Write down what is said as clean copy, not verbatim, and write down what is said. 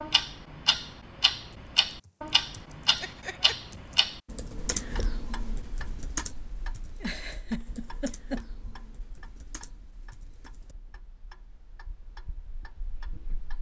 (no speech)